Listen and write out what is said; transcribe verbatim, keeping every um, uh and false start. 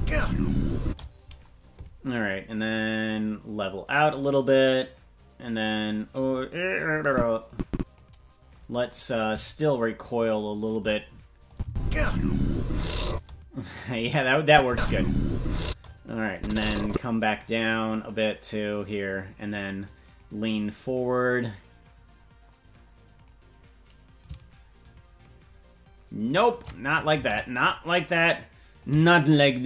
Alright, and then level out a little bit. And then... Oh, let's uh, still recoil a little bit. Yeah, that, that works good. Alright, and then come back down a bit to here. And then lean forward. Nope, not like that. Not like that. Not like